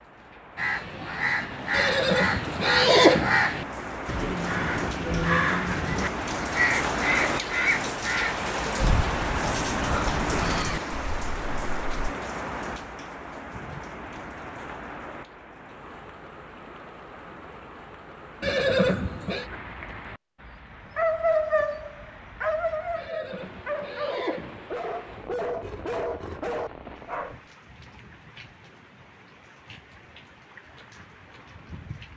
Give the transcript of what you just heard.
(no speech)